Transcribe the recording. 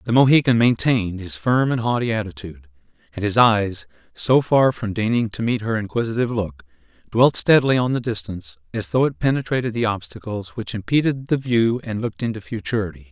The Mohican maintained his firm and haughty attitude, and his eyes, so far from deigning to meet her inquisitive look, dwelt steadily on the distance, as though it penetrated the obstacles which impeded the view and looked into futurity.